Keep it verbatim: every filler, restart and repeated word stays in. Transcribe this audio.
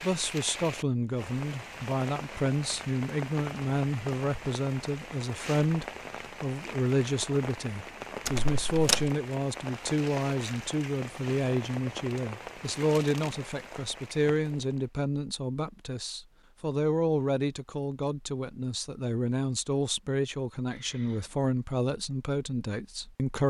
Thus was Scotland governed by that prince whom ignorant men have represented as a friend of religious liberty, whose misfortune it was to be too wise and too good for the age in which he lived. This law did not affect Presbyterians, Independents or Baptists, for they were all ready to call God to witness that they renounced all spiritual connection with foreign prelates and potentates, encouraged